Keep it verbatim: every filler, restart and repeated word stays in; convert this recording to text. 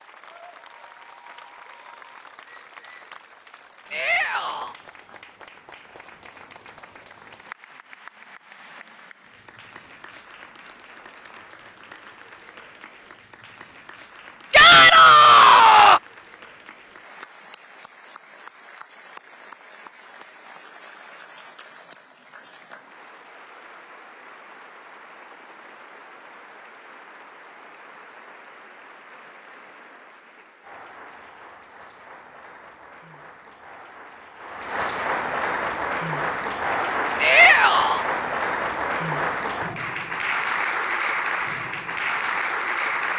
Yeah. Get up! Yeah.